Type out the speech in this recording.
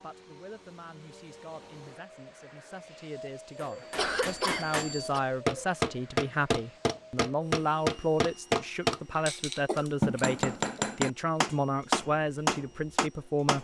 but the will of the man who sees God in his essence of necessity adheres to God. Just as now we desire of necessity to be happy. The long loud plaudits that shook the palace with their thunders had abated. The entranced monarch swears unto the princely performer